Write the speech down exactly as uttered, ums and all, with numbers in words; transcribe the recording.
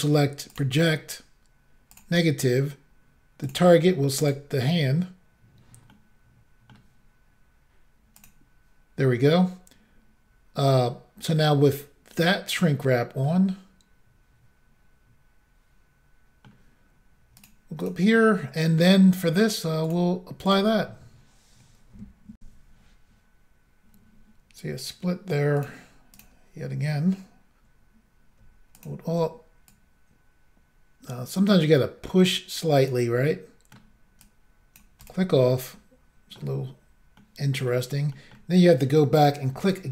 select project negative. The target will select the hand. There we go. Uh, so now with that shrink wrap on, we'll go up here, and then for this, uh, we'll apply that. See a split there yet again. Hold all. Uh, sometimes you got to push slightly, right? Click off. It's a little interesting. Then you have to go back and click